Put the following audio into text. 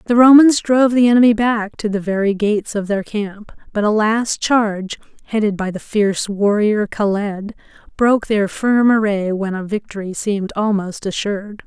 The Romans drove the enemy back to the very gates of their camp, but a last charge, headed by the fierce warrior Khaled, broke their firm array when a victory seemed almost assured.